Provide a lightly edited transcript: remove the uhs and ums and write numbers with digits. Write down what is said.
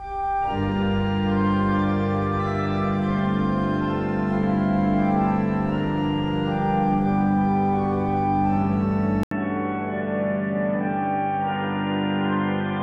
(no speech)